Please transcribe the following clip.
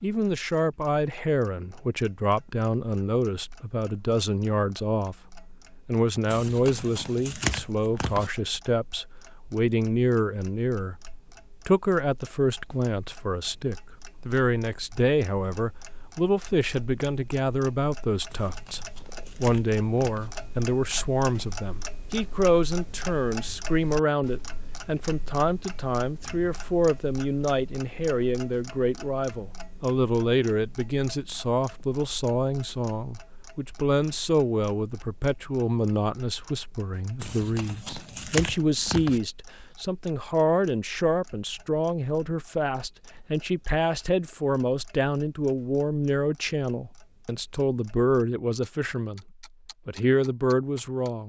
Even the sharp-eyed heron, which had dropped down unnoticed about a dozen yards off, and was now noiselessly, with slow, cautious steps, wading nearer and nearer, took her at the first glance for a stick. The very next day, however, little fish had begun to gather about those tufts. One day more, and there were swarms of them. He-crows and terns scream around it, and from time to time 3 or 4 of them unite in harrying their great rival. A little later it begins its soft little sawing song, which blends so well with the perpetual monotonous whispering of the reeds. Then she was seized. Something hard and sharp and strong held her fast, and she passed head foremost down into a warm, narrow channel. Hence told the bird it was a fisherman. But here the bird was wrong.